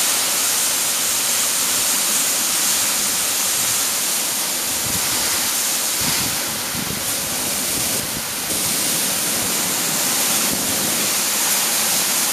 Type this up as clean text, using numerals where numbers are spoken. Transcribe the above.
(no speech)